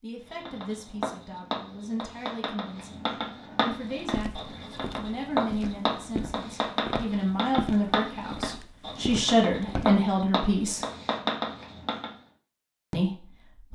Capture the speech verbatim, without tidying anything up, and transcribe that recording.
The effect of this piece of doggerel was entirely convincing, and for days after, whenever Minnie met the Simpsons, even a mile from the brick house, she shuddered and held her peace.